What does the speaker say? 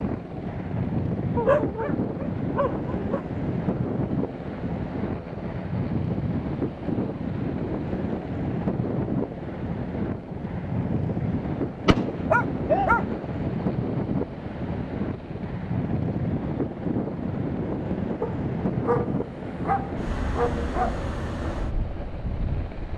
(no speech)